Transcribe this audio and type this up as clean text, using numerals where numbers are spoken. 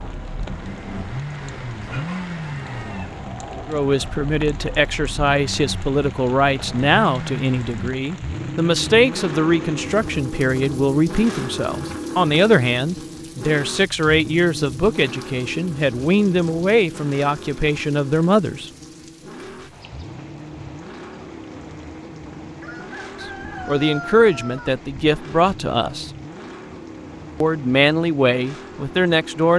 Negro is permitted to exercise his political rights now to any degree, the mistakes of the Reconstruction period will repeat themselves. On the other hand, their 6 or 8 years of book education had weaned them away from the occupation of their mothers, or the encouragement that the gift brought to us. Manly way with their next door